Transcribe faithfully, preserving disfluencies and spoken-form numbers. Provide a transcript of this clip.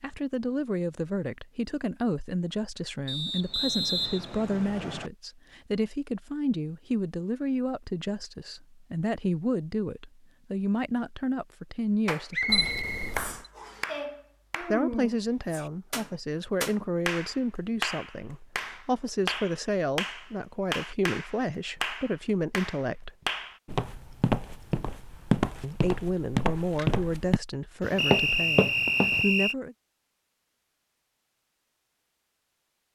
After the delivery of the verdict, he took an oath in the justice room in the presence of his brother magistrates, that if he could find you, he would deliver you up to justice, and that he would do it, though you might not turn up for ten years to come. There are places in town, offices, where inquiry would soon produce something. Offices for the sale, not quite of human flesh, but of human intellect. Eight women or more who were destined forever to pay, who never